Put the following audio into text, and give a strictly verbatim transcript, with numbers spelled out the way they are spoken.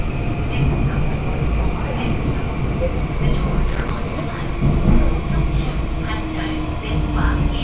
(no speech)